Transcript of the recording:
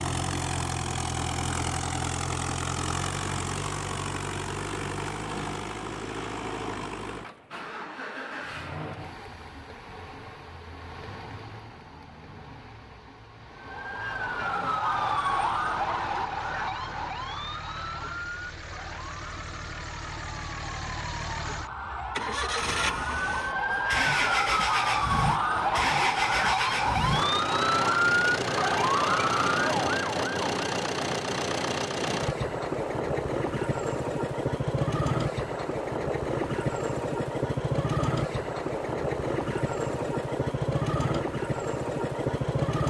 (no speech)